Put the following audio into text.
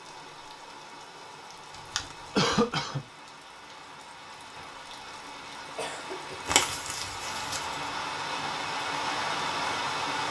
(no speech)